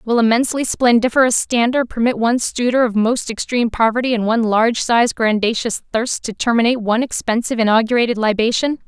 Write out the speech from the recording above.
Will immensely splendiferous standard permit one suitor of most extreme poverty and one large-sized grandacious thirst to terminate one expensive inaugurated libation?